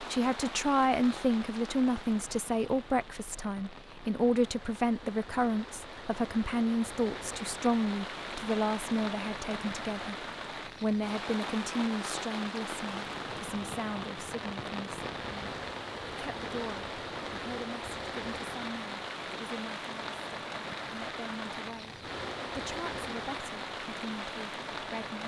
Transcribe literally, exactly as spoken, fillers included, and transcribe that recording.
She had to try and think of little nothings to say all breakfast time in order to prevent the recurrence of her companion's thoughts too strongly to the last meal they had taken together, when there had been a continual strained listening for some sound or signal from the sick room. I kept the door up and heard a message given to some man that was in my father's stable, and let them went away. The charts are better, continued he, dragging